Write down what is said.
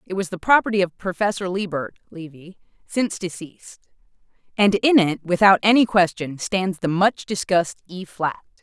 It was the property of Professor Liebert, Levy, since deceased. And in it, without any question, stands the much-discussed E-flat.